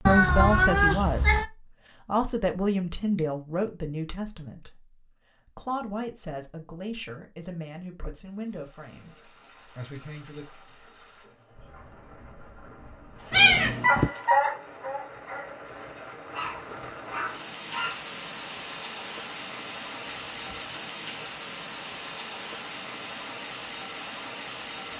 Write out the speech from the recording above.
Rose Bell says he was. Also that William Tyndale wrote the New Testament. Claude White says a glacier is a man who puts in window frames. As we came to the...